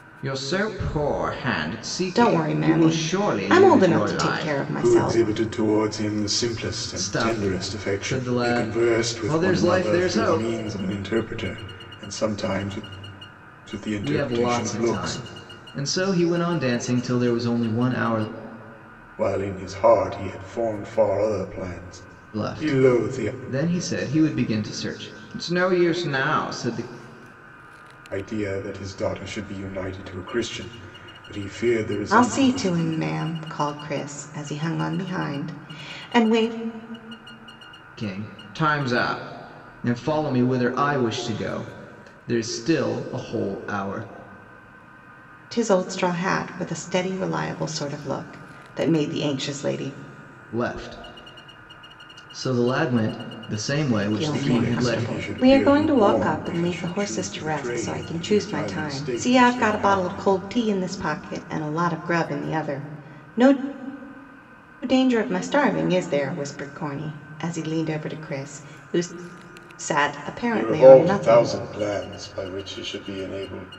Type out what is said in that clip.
You're so poor-hand at seeking. Don't worry, Manny. You will surely I'm old enough to take care of myself. Who exhibited towards him the simplest and tenderest affection. He conversed with one another through the means of an interpreter, and sometimes with the interpretation of looks. And so he went on dancing till there was only 1 hour. While in his heart he had formed far other plans. Left. He loathed the... Then he said he would begin to search. It's no use now, said the idea that his daughter should be united to a Christian, but he feared the result. I'll see to him, ma'am, called Chris, as he hung on behind, and waved. King, time's up, and follow me whither I wish to go. There's still a whole hour. His old straw hat, with a steady, reliable sort of look, that made the anxious lady left. So the lad went the same way which the king had led him. We are going to walk up and leave the horses to rest so I can choose my time. See, I've got a bottle of cold tea in this pocket and a lot of grub in the other. No danger of my starving, is there? Whispered Corny, as he leaned over to Chris, who sat apparently on nothing. He revolved 1,000 plans by which he should be enabled